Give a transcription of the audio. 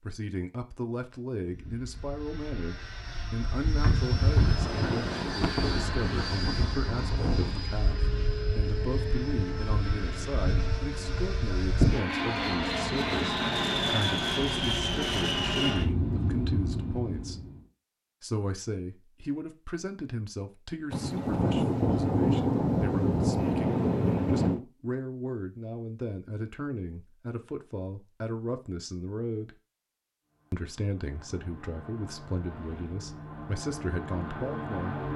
Proceeding up the left leg in a spiral manner, an unnatural heaviness and left shoulder are discovered on the deeper aspect of the calf, and above the knee and on the inner side, an extraordinary expanse of bruised surface, kind of closely stipulated shading of contused points. So I say, he would have presented himself to your superficial observation, a road speaking, just a rare word now and then at a turning, at a footfall, at a roughness in the road. Understanding, said Hoopdriver with splendid readiness. My sister had gone 12 more.